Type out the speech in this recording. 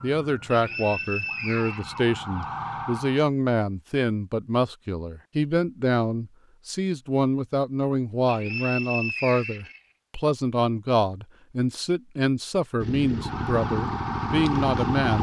The other track walker, near the station, was a young man, thin but muscular. He bent down, seized one without knowing why, and ran on farther. Pleasant on God, and sit and suffer means, brother, being not a man,